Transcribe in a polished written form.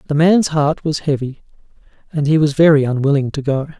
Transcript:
The man's heart was heavy, and he was very unwilling to go.